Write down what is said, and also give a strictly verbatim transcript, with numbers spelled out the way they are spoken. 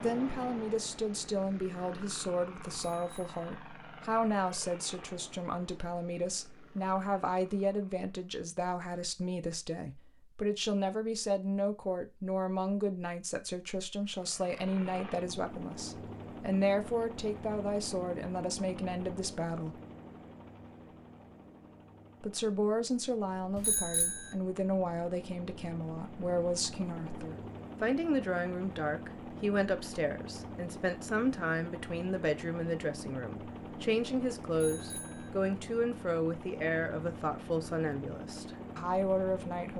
Then Palomides stood still and beheld his sword with a sorrowful heart. How now, said Sir Tristram unto Palomides, now have I thee at advantage as thou hadst me this day. But it shall never be said in no court, nor among good knights, that Sir Tristram shall slay any knight that is weaponless. And therefore take thou thy sword, and let us make an end of this battle. But Sir Bors and Sir Lionel departed, and within a while they came to Camelot, where was King Arthur. Finding the drawing room dark, he went upstairs, and spent some time between the bedroom and the dressing room, changing his clothes, going to and fro with the air of a thoughtful somnambulist. High order of knighthood